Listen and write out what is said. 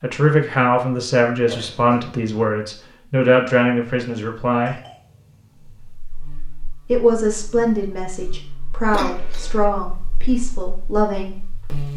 A terrific howl from the savages responded to these words, no doubt drowning the prisoner's reply. It was a splendid message, proud, strong, peaceful, loving.